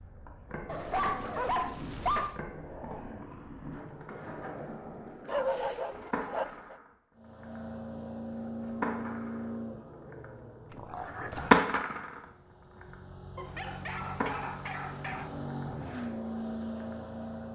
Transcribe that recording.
(no speech)